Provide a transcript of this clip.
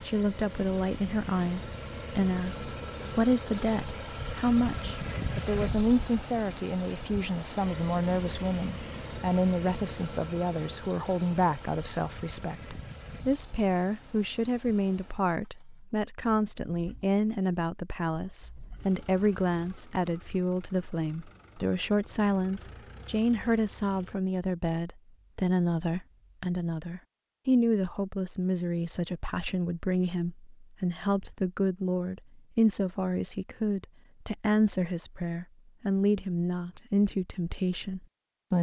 She looked up with a light in her eyes and asked, "What is the debt? How much?" But there was an insincerity in the effusion of some of the more nervous women, and in the reticence of the others who were holding back out of self-respect. This pair, who should have remained apart, met constantly in and about the palace, and every glance added fuel to the flame. Through a short silence, Jane heard a sob from the other bed, then another and another. He knew the hopeless misery such a passion would bring him, and helped the good Lord, in so far as he could, to answer his prayer, and lead him not into temptation.